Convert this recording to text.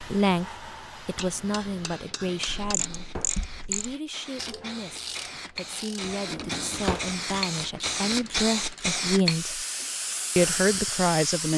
Length, it was nothing but a grey shadow, a weary shape of mist that seemed ready to dissolve and vanish at any breath of wind. He had heard the cries of the